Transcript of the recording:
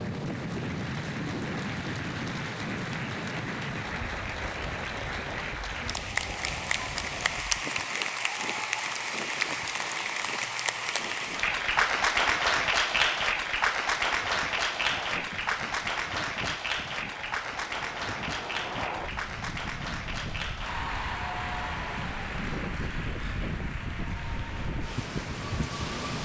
(no speech)